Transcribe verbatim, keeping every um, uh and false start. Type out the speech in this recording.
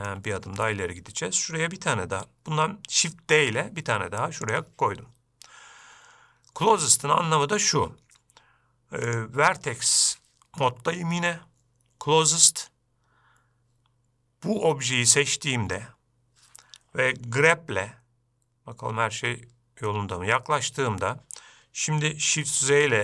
Yani bir adım daha ileri gideceğiz. Şuraya bir tane daha. Bundan Shift D ile bir tane daha şuraya koydum. Closest'ın anlamı da şu. E, vertex moddayım yine. Closest. Bu objeyi seçtiğimde ve grab ile bakalım her şey yolunda mı? Yaklaştığımda şimdi Shift Z ile